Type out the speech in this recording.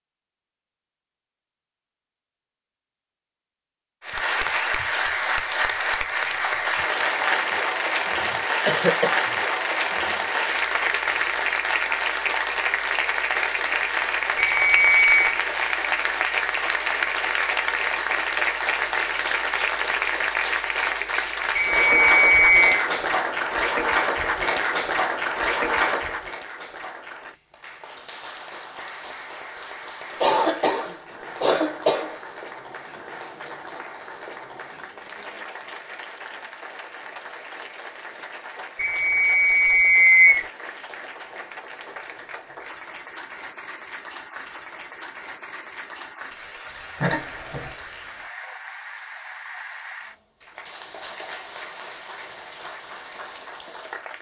(no speech)